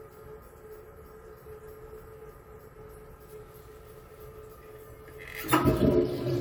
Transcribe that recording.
(no speech)